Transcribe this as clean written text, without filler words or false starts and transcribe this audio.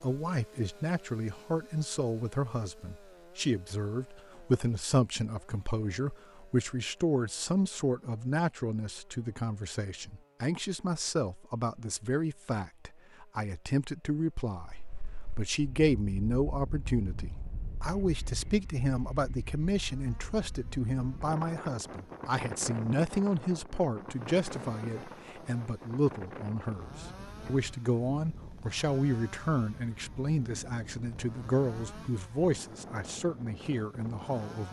A wife is naturally heart and soul with her husband, she observed, with an assumption of composure, which restored some sort of naturalness to the conversation. Anxious myself about this very fact, I attempted to reply, but she gave me no opportunity. I wish to speak to him about the commission entrusted to him by my husband. I had seen nothing on his part to justify it, and but little on hers. I wish to go on, or shall we return and explain this accident to the girls whose voices I certainly hear in the hall over